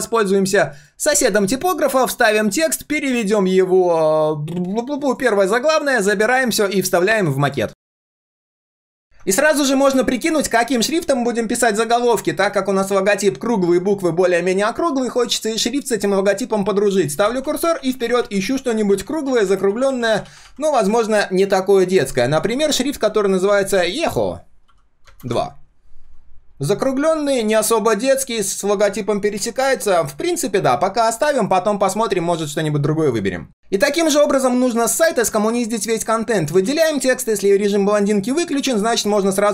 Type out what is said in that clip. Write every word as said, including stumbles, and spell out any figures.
Воспользуемся соседом типографа, вставим текст, переведем его, первое заглавное, забираем все и вставляем в макет. И сразу же можно прикинуть, каким шрифтом будем писать заголовки. Так как у нас логотип круглые буквы более-менее округлые, хочется и шрифт с этим логотипом подружить. Ставлю курсор и вперед ищу что-нибудь круглое, закругленное, но, возможно, не такое детское. Например, шрифт, который называется Ехо два. Закругленный, не особо детский, с логотипом пересекается. В принципе, да, пока оставим, потом посмотрим, может что-нибудь другое выберем. И таким же образом нужно с сайта скоммуниздить весь контент. Выделяем текст, если режим блондинки выключен, значит можно сразу